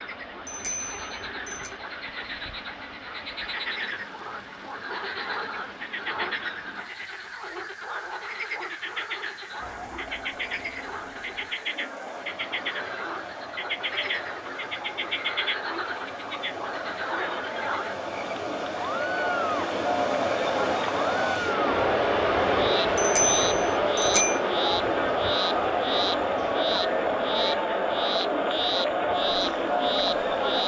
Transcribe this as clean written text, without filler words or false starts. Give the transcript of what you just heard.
(no speech)